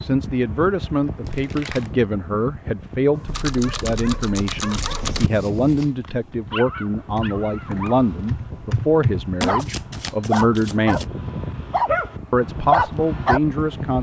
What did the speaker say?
Since the advertisement the papers had given her had failed to produce that information, he had a London detective working on the life in London, before his marriage, of the murdered man. For its possible dangerous consequences,